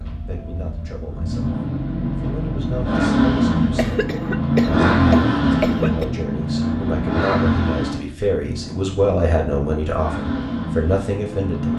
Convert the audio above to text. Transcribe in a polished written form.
begged me not to trouble myself, for when it was known to journeys, whom I could not recognize to be fairies, it was well I had no money to offer, for nothing offended them